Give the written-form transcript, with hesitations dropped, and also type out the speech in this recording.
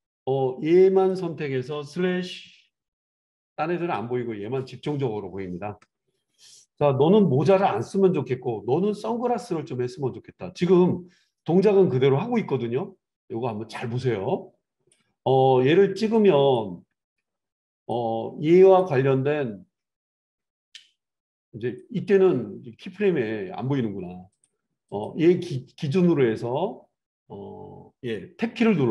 얘만 선택해서 딴 애들은 안 보이고 얘만 집중적으로 보입니다. 자, 너는 모자를 안 쓰면 좋겠고 너는 선글라스를 좀 했으면 좋겠다. 지금 동작은 그대로 하고 있거든요. 이거 한번 잘 보세요. 얘를 찍으면 얘와 관련된 이제 이때는 키프레임에 안 보이는구나. 얘 기준으로 해서 탭키를 눌러